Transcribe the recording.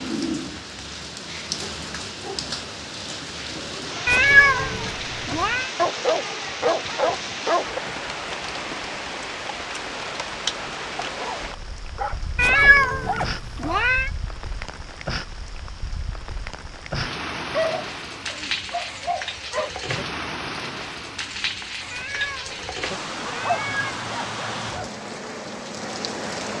(no speech)